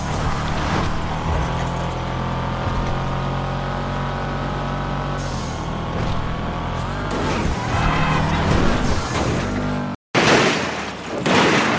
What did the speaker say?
(no speech)